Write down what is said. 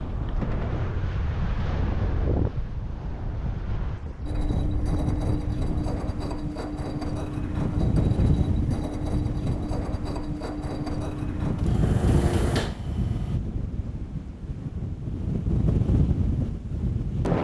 (no speech)